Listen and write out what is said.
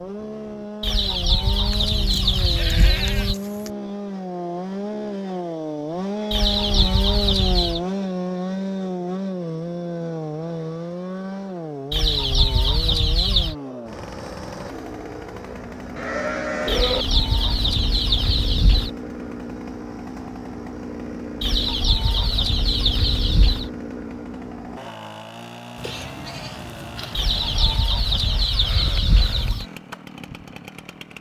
(no speech)